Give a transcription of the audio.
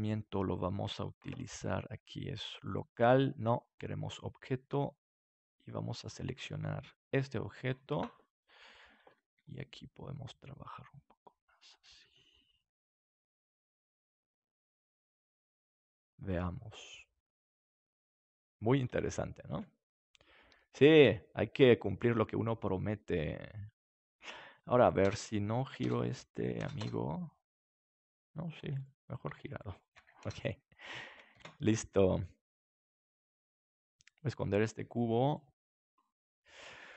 Lo vamos a utilizar aquí, es local, no, queremos objeto y vamos a seleccionar este objeto y aquí podemos trabajar un poco más así. Veamos. Muy interesante, ¿no? Sí, hay que cumplir lo que uno promete. Ahora, a ver si no giro este amigo. No, sí, mejor girado. Ok, listo. Voy a esconder este cubo.